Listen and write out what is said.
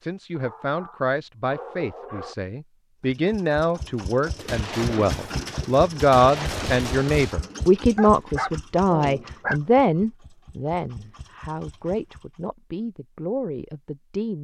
Since you have found Christ by faith, we say, begin now to work and do well. Love God and your neighbor. Wicked Marquis would die, and then how great would not be the glory of the Dean